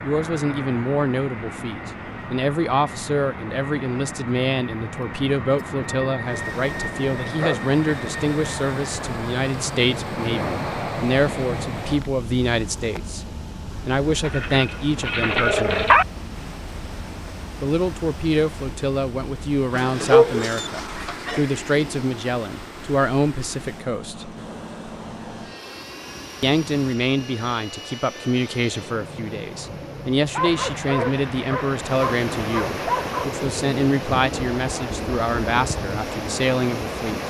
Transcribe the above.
Yours was an even more notable feat, and every officer and every enlisted man in the torpedo boat flotilla has the right to feel that he has rendered distinguished service to the United States Navy, and therefore to the people of the United States. And I wish I could thank each of them personally. The little torpedo flotilla went with you around South America, through the Straits of Magellan, to our own Pacific coast. Yankton remained behind to keep up communication for a few days, and yesterday she transmitted the Emperor's telegram to you, which was sent in reply to your message through our ambassador after the sailing of the fleet.